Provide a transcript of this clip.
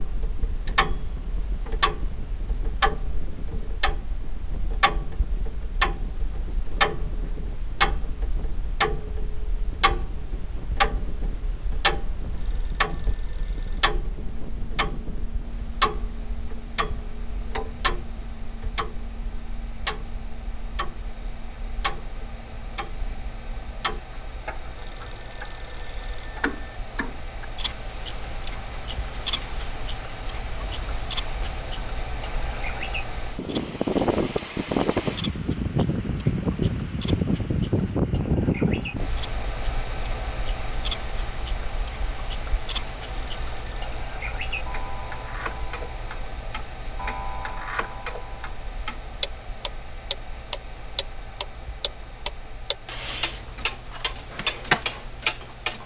(no speech)